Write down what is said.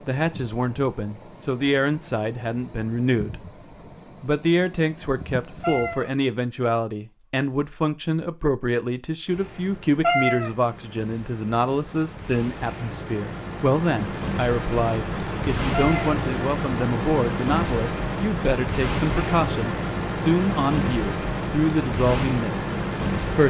The hatches weren't open, so the air inside hadn't been renewed. But the air tanks were kept full for any eventuality, and would function appropriately to shoot a few cubic meters of oxygen into the Nautilus's thin atmosphere. "Well then," I replied, "if you don't want to welcome them aboard the Nautilus, you'd better take some precautions." Soon on view, through the dissolving mist. First